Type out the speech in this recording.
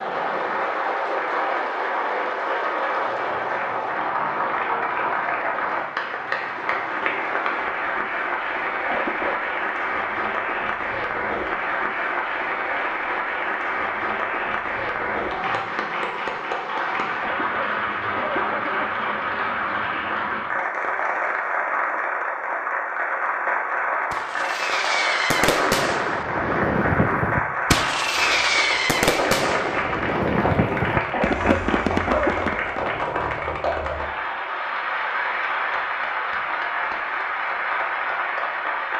(no speech)